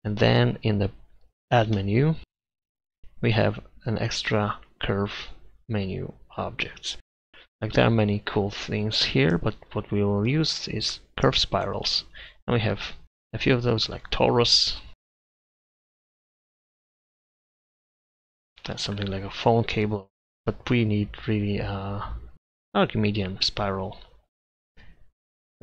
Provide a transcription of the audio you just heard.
And then in the add menu, we have an extra curve menu objects. Like there are many cool things here, but what we will use is curve spirals. And we have a few of those like torus. That's something like a phone cable, but we need really Archimedean spiral.